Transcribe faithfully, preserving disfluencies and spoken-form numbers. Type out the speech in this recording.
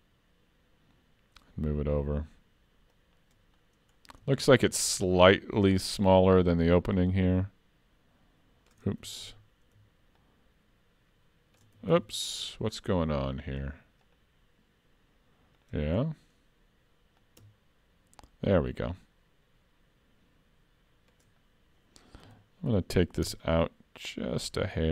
Move it over. Looks like it's slightly smaller than the opening here. Oops. Oops. What's going on here? Yeah. There we go. I'm going to take this out just a hair.